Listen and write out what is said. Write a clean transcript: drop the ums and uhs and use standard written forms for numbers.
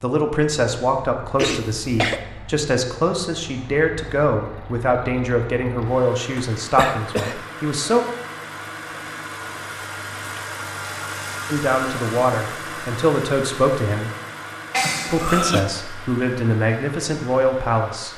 The little princess walked up close to the sea, just as close as she dared to go without danger of getting her royal shoes and stockings wet. He was so down into the water until the toad spoke to him. Little princess, who lived in a magnificent royal palace.